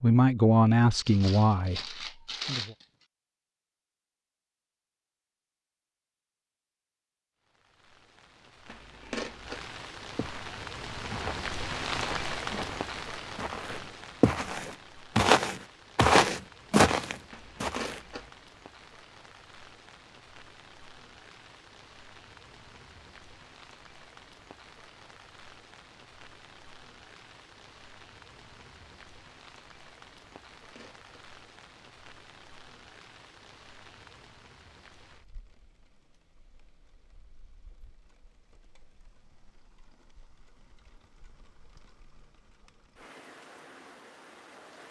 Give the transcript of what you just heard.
We might go on asking why.